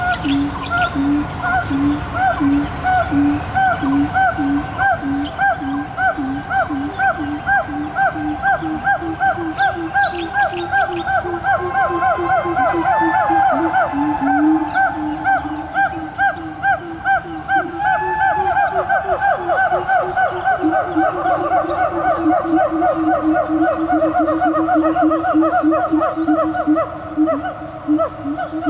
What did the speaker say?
(no speech)